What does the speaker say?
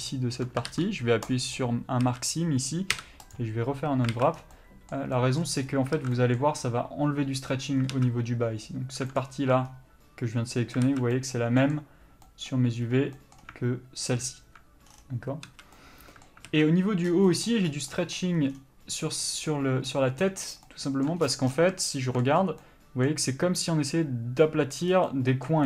ici de cette partie. Je vais appuyer sur un mark sim ici et je vais refaire un unwrap. La raison c'est que en fait vous allez voir ça va enlever du stretching au niveau du bas ici. Donc cette partie là que je viens de sélectionner, vous voyez que c'est la même sur mes UV que celle-ci. D'accord. Et au niveau du haut aussi, j'ai du stretching sur la tête, tout simplement parce qu'en fait, si je regarde, vous voyez que c'est comme si on essayait d'aplatir des coins